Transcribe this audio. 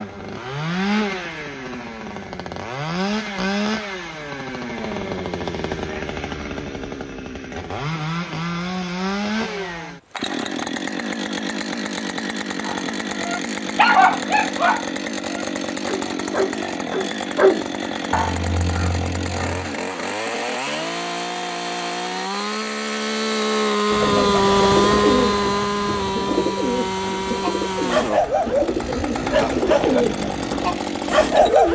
(no speech)